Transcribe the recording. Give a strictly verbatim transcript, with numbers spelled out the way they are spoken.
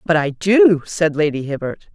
"But I do," said Lady Hibbert.